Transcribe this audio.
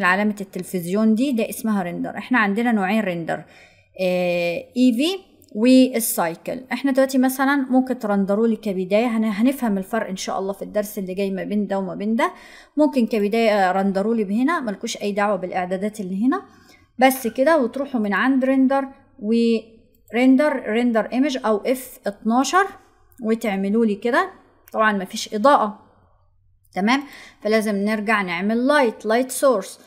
علامة التلفزيون ده اسمها ريندر. احنا عندنا نوعين ريندر، EV والسايكل. احنا دلوقتي مثلا ممكن ترندروا لي كبداية، هنفهم الفرق ان شاء الله في الدرس اللي جاي ما بين ده وما بين ده. ممكن كبداية رندروا لي بهنا، ملكوش اي دعوة بالاعدادات اللي هنا، بس كده، وتروحوا من عند ريندر ريندر ايمج او F12 وتعملوا لي كده. طبعا مفيش اضاءة، تمام، فلازم نرجع نعمل لايت سورس.